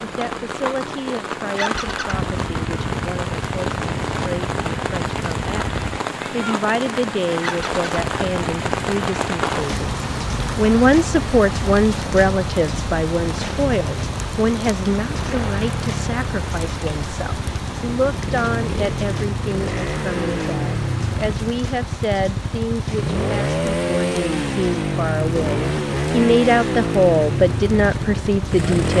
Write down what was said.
That facility of triumphant prophecy, which is one of the closest phrases in French combat, they divided the day, which was at hand, into 3 distinct phases. When one supports one's relatives by one's spoils, one has not the right to sacrifice oneself. Looked on at everything as from without. As we have said, things which passed before him seemed far away. He made out the whole, but did not perceive the details.